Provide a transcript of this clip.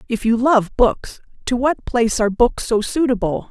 If you love books, to what place are books so suitable?